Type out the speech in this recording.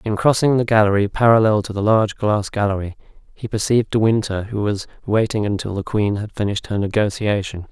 In crossing the gallery parallel to the large glass gallery, he perceived De Winter, who was waiting until the Queen had finished her negotiation.